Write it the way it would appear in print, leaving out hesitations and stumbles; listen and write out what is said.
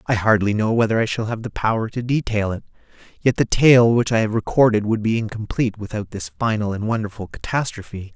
I hardly know whether I shall have the power to detail it, yet the tale which I have recorded would be incomplete without this final and wonderful catastrophe,